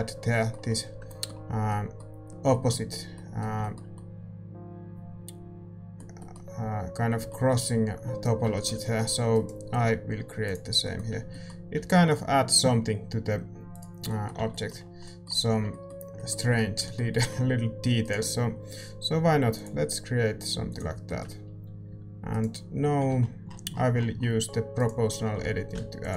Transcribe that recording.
there this opposite kind of crossing topology there, so I will create the same here. It kind of adds something to the object, some strange little details, so why not, let's create something like that. And now I will use the proportional editing to add